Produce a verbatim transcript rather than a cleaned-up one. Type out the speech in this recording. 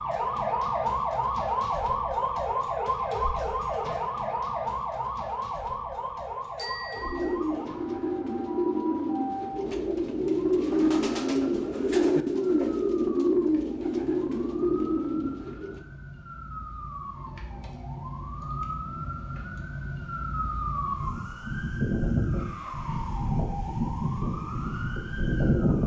(no speech)